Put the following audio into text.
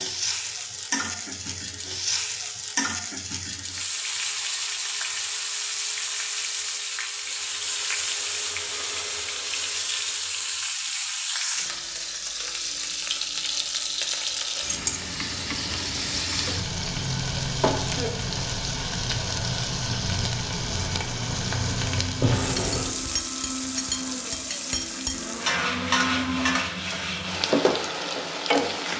(no speech)